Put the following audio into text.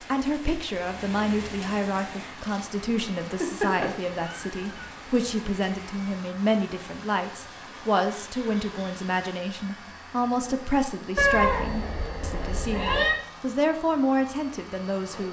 and her picture of the minutely hierarchical constitution of the society of that city, which she presented to him in many different lights, was, to Winterbourne's imagination, almost oppressively striking. He was therefore more attentive than those who,